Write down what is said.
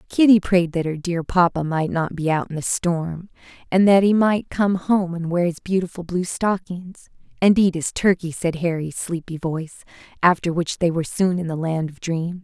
Kitty prayed that her dear papa might not be out in the storm, and that he might come home and wear his beautiful blue stockings, and eat his turkey, said Harry's sleepy voice, after which they were soon in the land of dreams.